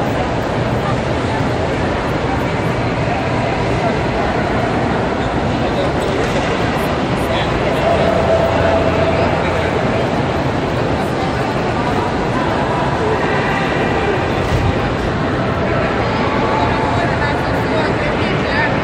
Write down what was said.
(no speech)